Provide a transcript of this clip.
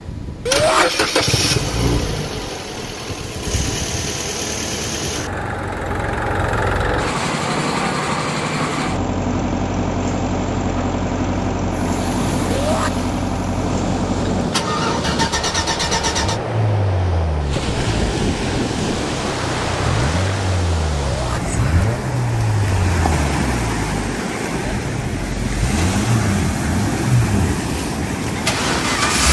(no speech)